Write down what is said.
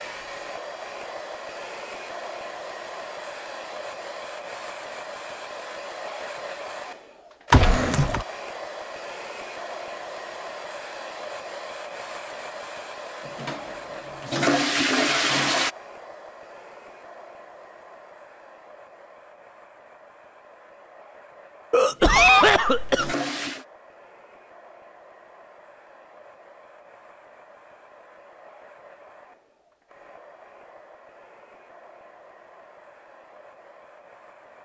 (no speech)